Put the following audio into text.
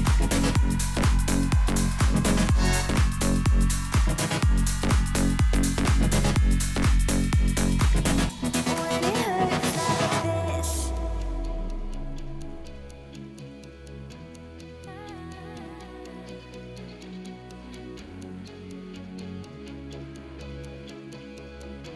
(no speech)